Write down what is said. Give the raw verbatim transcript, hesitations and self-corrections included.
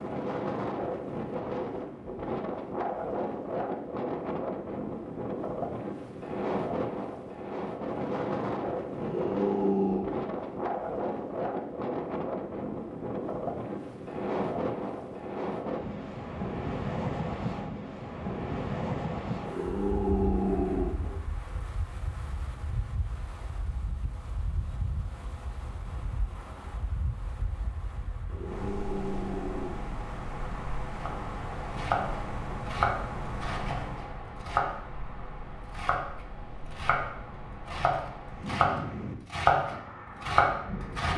(no speech)